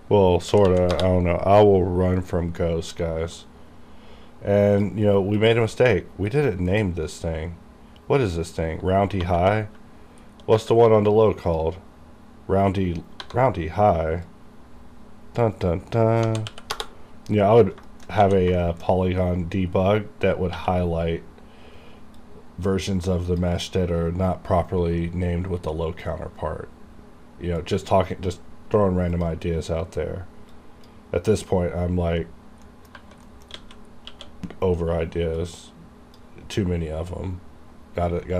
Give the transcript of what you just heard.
Well, sort of. I don't know. I will run from ghosts, guys. And, you know, we made a mistake. We didn't name this thing. What is this thing? Roundy High? What's the one on the low called? Roundy High. Dun dun dun. Yeah, I would have a polygon debug that would highlight versions of the mesh that are not properly named with the low counterpart. You know, just throwing random ideas out there. At this point, I'm like over ideas. Too many of them. Got